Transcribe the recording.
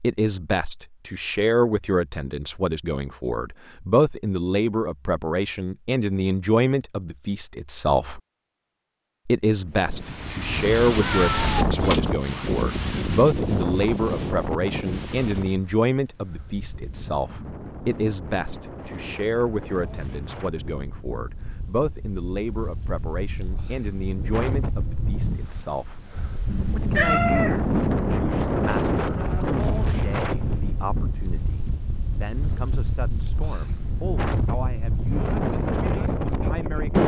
It is best to share with your attendants what is going forward, both in the labor of preparation and in the enjoyment of the feast itself. It is best to share with your attendants what is going forward, both in the labor of preparation and in the enjoyment of the feast itself. It is best to share with your attendants what is going forward, both in the labor of preparation and in the enjoyment of the feast itself. What can I do? Choose the master. All day the opportunity. Then comes a sudden storm. Oh, how I have used the necessity of primary